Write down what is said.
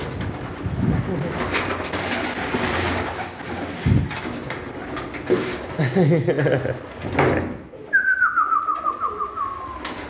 (no speech)